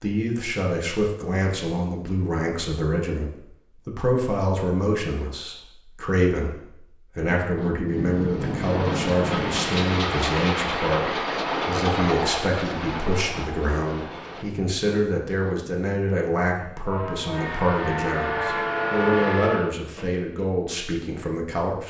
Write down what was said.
The youth shot a swift glance along the blue ranks of the regiment. The profiles were motionless, craven, and afterward he remembered that the colored sergeant was standing with his legs apart, as if he expected to be pushed to the ground. He considered that there was denoted a lack of purpose on the part of the generals. There were no letters of faded gold speaking from the colors.